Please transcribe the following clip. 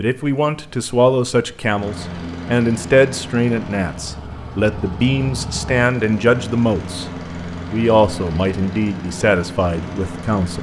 But if we want to swallow such camels, and instead strain at gnats, let the beams stand and judge the motes. We also might indeed be satisfied with counsel.